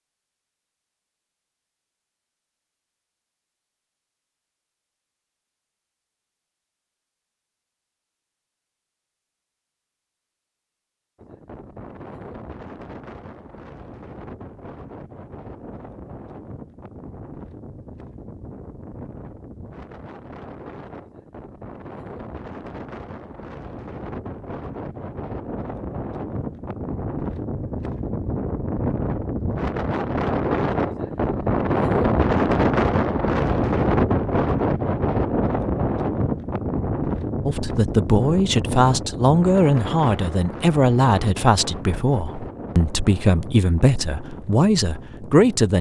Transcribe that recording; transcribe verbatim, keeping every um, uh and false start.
That the boy should fast longer and harder than ever a lad had fasted before, and to become even better, wiser, greater than